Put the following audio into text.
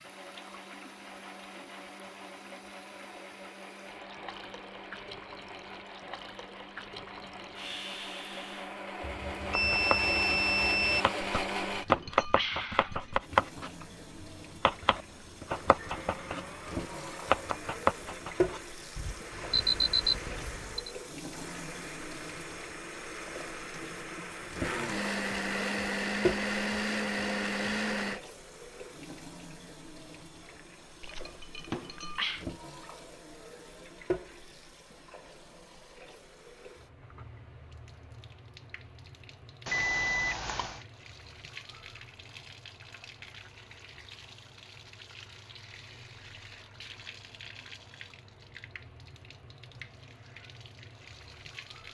(no speech)